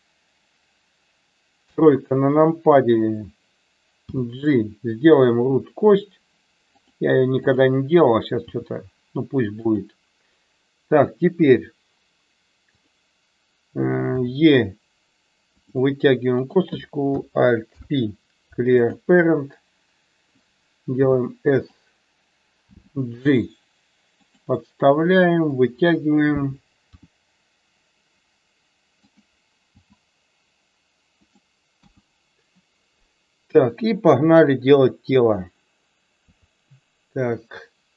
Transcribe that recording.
Тройка на нампаде G. Сделаем root кость. Я ее никогда не делал, а сейчас что-то, ну пусть будет. Так, теперь E. Вытягиваем косточку. Alt P. Clear Parent. Делаем S. G. Подставляем, вытягиваем. Так, и погнали делать тело. Так,